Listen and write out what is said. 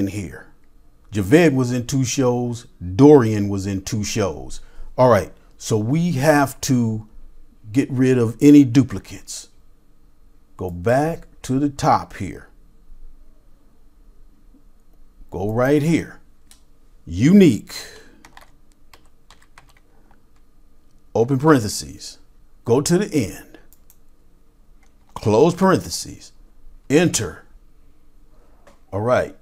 here. Javed was in 2 shows. Dorian was in 2 shows. All right. So we have to get rid of any duplicates. Go back to the top here. Go right here. Unique. Open parentheses. Go to the end. Close parentheses. Enter. All right.